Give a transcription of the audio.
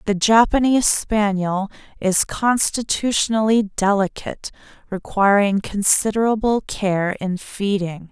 The Japanese Spaniel is constitutionally delicate, requiring considerable care in feeding.